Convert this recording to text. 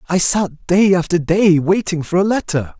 I sat day after day waiting for a letter.